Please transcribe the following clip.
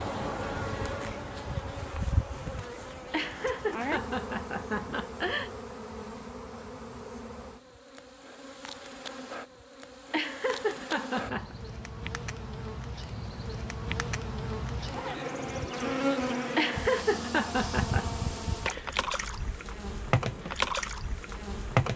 All right.